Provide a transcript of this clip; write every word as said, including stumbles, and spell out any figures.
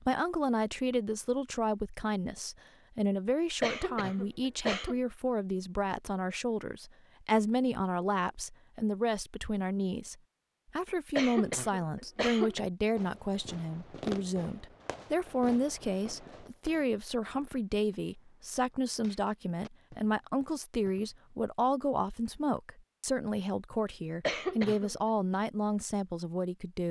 My uncle and I treated this little tribe with kindness, and in a very short time we each had three or four of these brats on our shoulders, as many on our laps, and the rest between our knees. After a few moments' silence, during which I dared not question him, he resumed. Therefore, in this case, the theory of Sir Humphrey Davy, Saknussemm's document, and my uncle's theories would all go off in smoke. He certainly held court here, and gave us all night-long samples of what he could do.